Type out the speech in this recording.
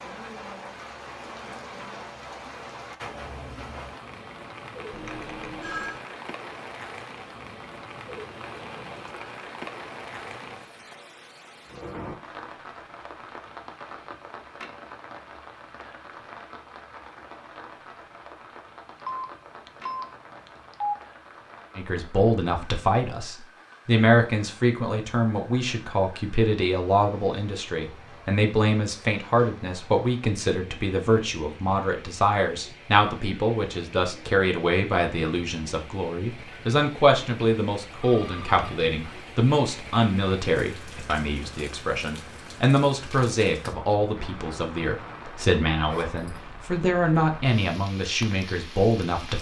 Bold enough to fight us. The Americans frequently term what we should call cupidity a laudable industry, and they blame as faint-heartedness what we consider to be the virtue of moderate desires. Now the people, which is thus carried away by the illusions of glory, is unquestionably the most cold and calculating, the most unmilitary, if I may use the expression, and the most prosaic of all the peoples of the earth, said Manawyddan, for there are not any among the shoemakers bold enough to